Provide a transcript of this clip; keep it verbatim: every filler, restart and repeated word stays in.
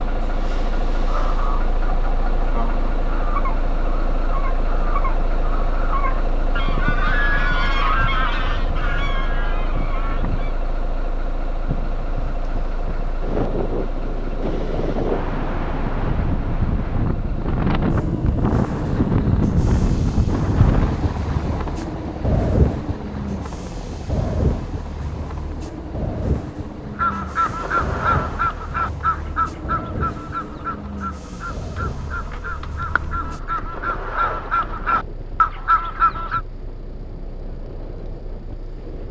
(no speech)